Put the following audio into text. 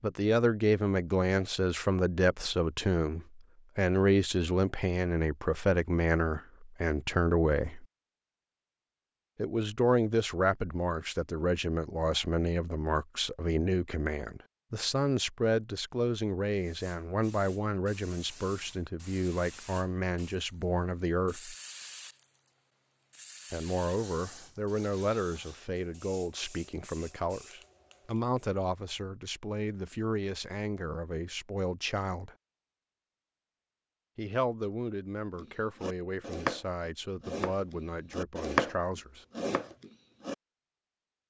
but the other gave him a glance as from the depths of a tomb, and raised his limp hand in a prophetic manner and turned away. It was during this rapid march that the regiment lost many of the marks of a new command. The sun spread disclosing rays, and one by one regiments burst into view like armed men just born of the earth. And moreover, there were no letters of faded gold speaking from the colors. A mounted officer displayed the furious anger of a spoiled child. He held the wounded member carefully away from his side so that the blood would not drip on his trousers.